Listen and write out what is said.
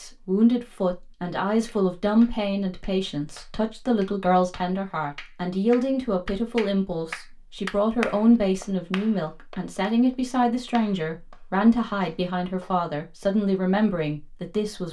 wounded foot and eyes full of dumb pain and patience touched the little girl's tender heart, and yielding to a pitiful impulse, she brought her own basin of new milk and, setting it beside the stranger, ran to hide behind her father, suddenly remembering that this was